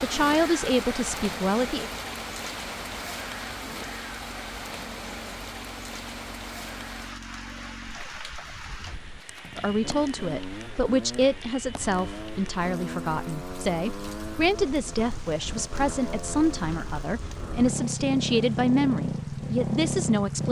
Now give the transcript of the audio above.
The child is able to speak well again. Are retold to it, but which it has itself entirely forgotten. Say, granted this death wish was present at some time or other and is substantiated by memory, yet this is no explanation.